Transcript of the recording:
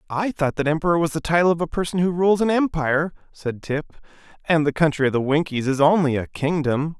"I thought that emperor was the title of a person who rules an empire," said Tip, "and the country of the Winkies is only a kingdom."